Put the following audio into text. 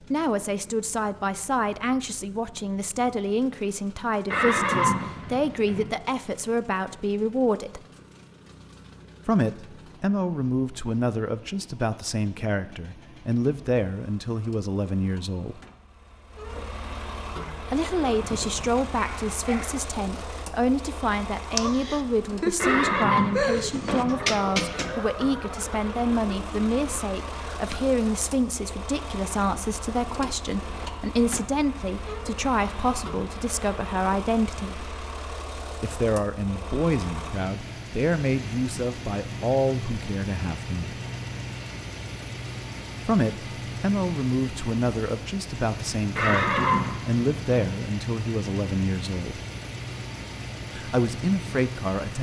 Now, as they stood side by side, anxiously watching the steadily increasing tide of visitors, they agreed that their efforts were about to be rewarded. From it, Emo removed to another of just about the same character, and lived there until he was 11 years old. A little later, she strolled back to the Sphinx's tent, only to find that amiable riddle besieged by an impatient throng of girls who were eager to spend their money for the mere sake of hearing the Sphinx's ridiculous answers to their question, and incidentally to try, if possible, to discover her identity. If there are any boys in the crowd, they are made use of by all who care to have them. From it, Emo removed to another of just about the same character, and lived there until he was 11 years old. I was in a freight car attending